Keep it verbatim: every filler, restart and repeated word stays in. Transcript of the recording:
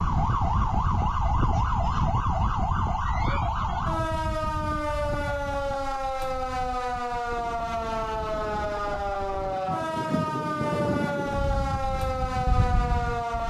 (no speech)